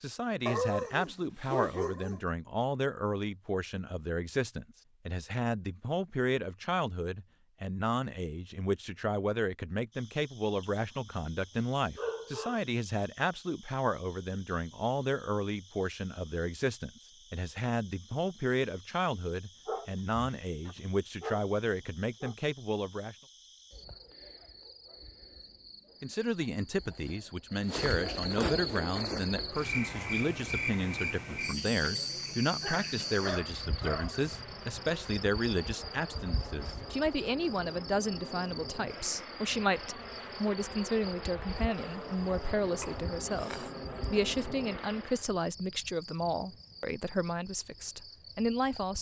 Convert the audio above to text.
Society has had absolute power over them during all their early portion of their existence. It has had the whole period of childhood and non-age in which to try whether it could make them capable of rational conduct in life. Society has had absolute power over them during all their early portion of their existence. It has had the whole period of childhood and non-age in which to try whether it could make them capable of rational. Consider the antipathies which men cherish on no better grounds than that persons whose religious opinions are different from theirs do not practice their religious observances, especially their religious abstinences. She might be any one of a dozen definable types, or she might, more disconcertingly to her companion, and more perilously to herself, be a shifting and uncrystallized mixture of them all, that her mind was fixed. And in life also,